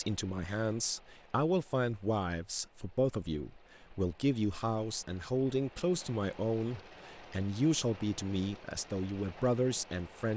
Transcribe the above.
into my hands, I will find wives for both of you, will give you house and holding close to my own, and you shall be to me as though you were brothers and friends